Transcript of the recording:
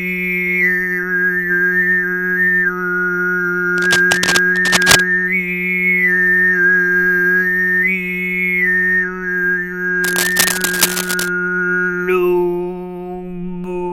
(no speech)